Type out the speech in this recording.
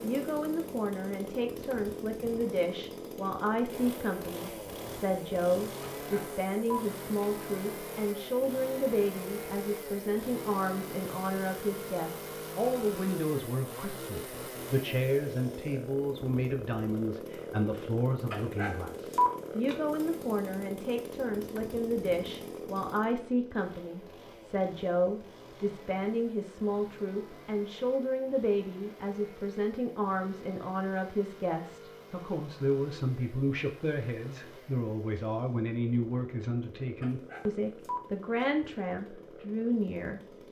You go in the corner and take turns licking the dish while I see company, said Joe, disbanding his small troop and shouldering the baby as if presenting arms in honor of his guest. All the windows were of crystal. The chairs and tables were made of diamonds, and the floors of looking glass. You go in the corner and take turns licking the dish while I see company, said Joe, disbanding his small troop and shouldering the baby as if presenting arms in honor of his guest. Of course, there were some people who shook their heads. There always are when any new work is undertaken. Music. The Grand Tramp drew near,